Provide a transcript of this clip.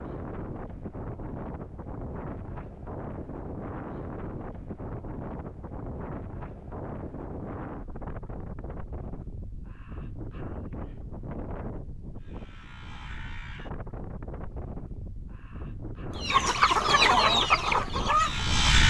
(no speech)